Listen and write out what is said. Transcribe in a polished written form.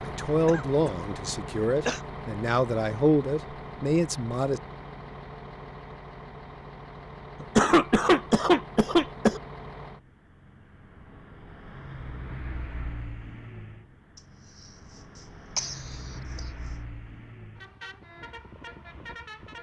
I toiled long to secure it, and now that I hold it, may its modest...